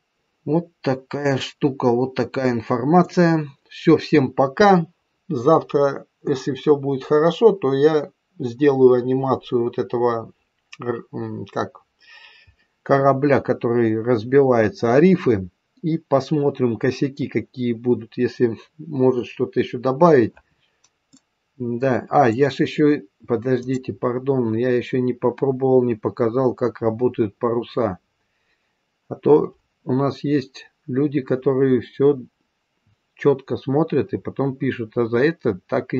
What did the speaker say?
Вот такая штука, вот такая информация. Все, всем пока. Завтра, если все будет хорошо, то я сделаю анимацию вот этого корабля, который разбивается о рифы. И посмотрим косяки, какие будут, если может что-то еще добавить. Да, я же еще, подождите, пардон, я еще не попробовал, не показал, как работают паруса. А то у нас есть люди, которые все четко смотрят и потом пишут, а за это так и